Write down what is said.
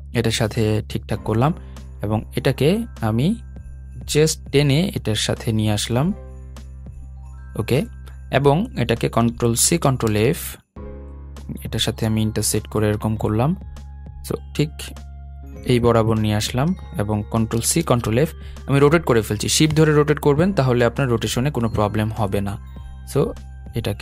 এটার সাথে ঠিকঠাক করলাম এবং এটাকে আমি জাস্ট টেনে এটার সাথে নিয়ে আসলাম। ওকে, এবং এটাকে কন্ট্রোল সি কন্ট্রোল এফ এটার সাথে আমি ইন্টারসেক্ট করে এরকম করলাম। সো ঠিক এই বরাবর নিয়ে আসলাম এবং কন্ট্রোল সি কন্ট্রোল এফ আমি রোটেট করে ফেলছি। শিফট ধরে রোটেট করবেন, তাহলে আপনার রোটেশনে কোনো প্রবলেম হবে না। সো এটাকে